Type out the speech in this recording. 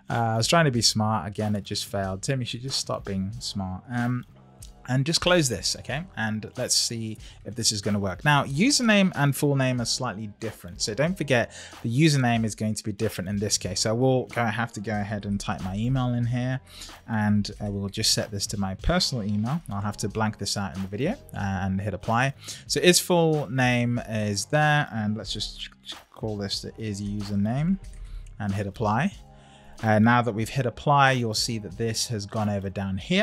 I was trying to be smart. Again, it just failed. Tim, you should just stop being smart. And just close this, okay? And let's see if this is going to work. Now, username and full name are slightly different. So don't forget the username is going to be different in this case. So we'll have to go ahead and type my email in here, and we'll just set this to my personal email. I'll have to blank this out in the video and hit apply. So is full name is there, and let's just call this the is username and hit apply. Now that we've hit apply, you'll see that this has gone over down here.